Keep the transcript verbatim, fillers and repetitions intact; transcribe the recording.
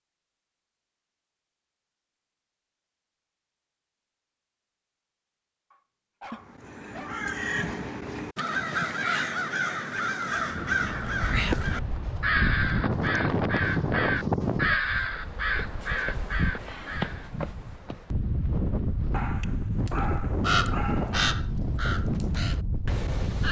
(no speech)